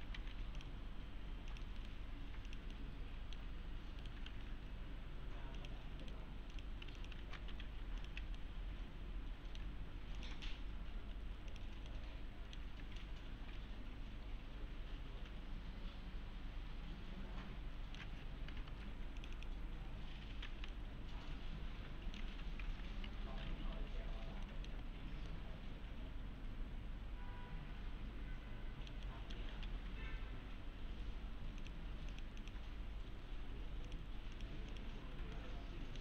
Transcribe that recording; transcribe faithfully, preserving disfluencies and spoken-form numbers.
(no speech)